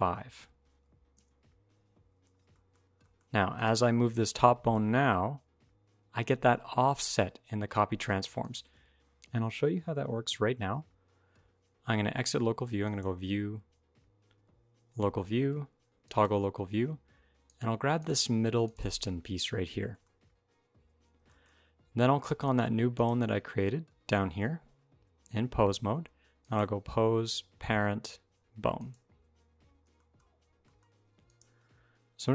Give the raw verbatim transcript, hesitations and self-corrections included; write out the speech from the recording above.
five. Now, as I move this top bone now, I get that offset in the copy transforms. And I'll show you how that works right now. I'm going to exit local view. I'm going to go view, local view, toggle local view, and I'll grab this middle piston piece right here. Then I'll click on that new bone that I created down here in pose mode, and I'll go pose, parent, bone.